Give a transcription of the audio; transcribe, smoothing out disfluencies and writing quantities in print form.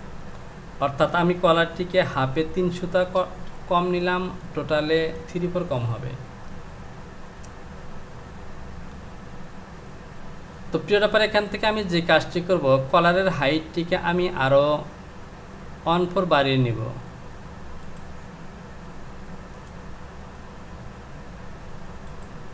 অর্থাৎ আমি কলারটিকে হাফে 3 সুতা কম নিলাম, টোটালে 3/4 কম হবে। তো প্রিয় ব্যাপার, এখান থেকে আমি যে কাজটি করব, কলারের হাইটটিকে আমি আরও 1/4 বাড়িয়ে নিব।